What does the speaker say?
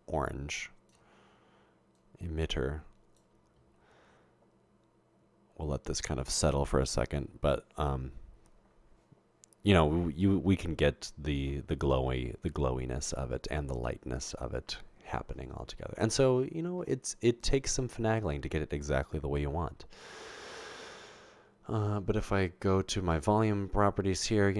orange emitter. We'll let this kind of settle for a second, but you know, we can get the glowiness of it and the lightness of it happening all together. And so, you know, it takes some finagling to get it exactly the way you want. But if I go to my volume properties here, you